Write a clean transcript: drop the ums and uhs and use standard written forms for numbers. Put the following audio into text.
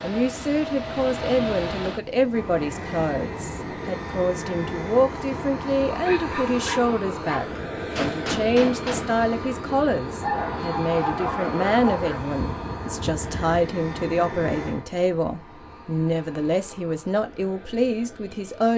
A new suit had caused Edwin to look at everybody's clothes, had caused him to walk differently and to put his shoulders back, and to change the style of his collars, had made a different man of Edwin. It's just tied him to the operating table. Nevertheless, he was not ill pleased with his own